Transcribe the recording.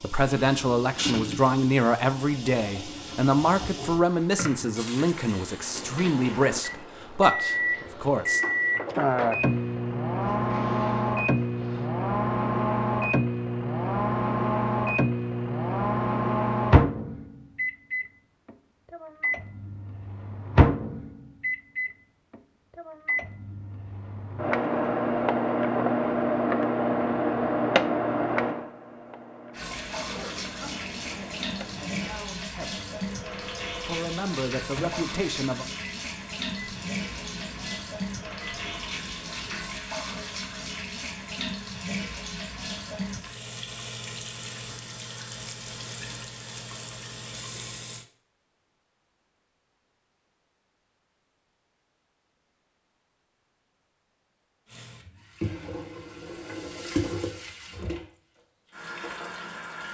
The presidential election was drawing nearer every day, and the market for reminiscences of Lincoln was extremely brisk. But, of course, remember that the reputation of